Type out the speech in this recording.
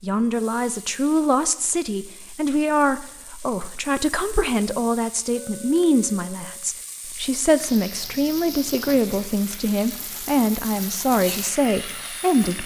Yonder lies a true lost city, and we are... try to comprehend all that statement means, my lads." She said some extremely disagreeable things to him, and, I am sorry to say, ended